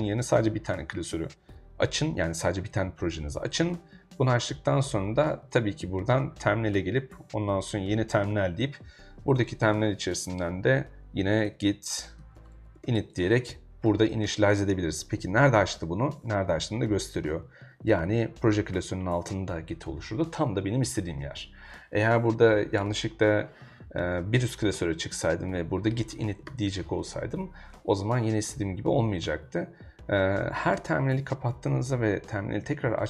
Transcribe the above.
yerine sadece bir tane klasörü açın. Yani sadece bir tane projenizi açın. Bunu açtıktan sonra da tabii ki buradan terminale gelip ondan sonra yeni terminal deyip buradaki terminal içerisinden de yine git init diyerek burada initialize edebiliriz. Peki nerede açtı bunu? Nerede açtığını da gösteriyor. Yani proje klasörünün altında git oluşturdu. Tam da benim istediğim yer. Eğer burada yanlışlıkla bir üst klasöre çıksaydım ve burada git init diyecek olsaydım o zaman yine istediğim gibi olmayacaktı. Her terminali kapattığınızda ve terminali tekrar